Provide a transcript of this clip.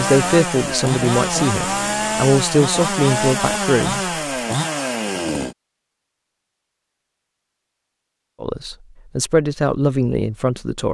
as though fearful that somebody might see him, and will steal softly into a back room. Then spread it out lovingly in front of the Torah.